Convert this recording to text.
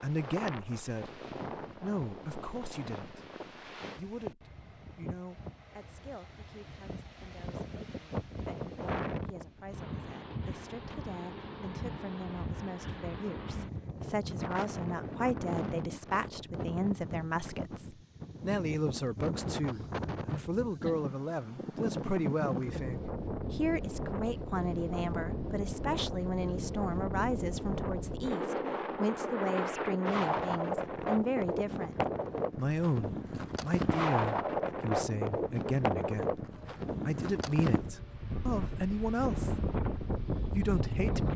And again he said, "No, of course you didn't. You wouldn't, you know." At Skilk, the kid tucks Findeau's coat in, but he has a price on his head. They stripped the dead and took from them what was most for their use. Such as were also not quite dead they dispatched with the ends of their muskets. Nellie loves her books too, and for a little girl of 11 does pretty well, we think. Here is great quantity of amber, but especially when any storm arises from towards the east, whence the waves bring many things, and very different. "My own, my dear," he was saying again and again, "I didn't mean it. Love anyone else. You don't hate me."